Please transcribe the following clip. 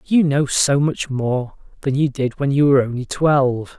You know so much more than you did when you were only 12.